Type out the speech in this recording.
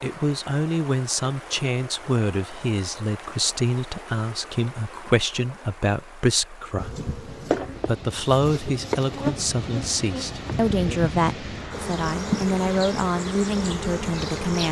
It was only when some chance word of his led Christina to ask him a question about Biskra, but the flow of his eloquence suddenly ceased. "No danger of that," said I, and then I rode on, leaving him to return to the command.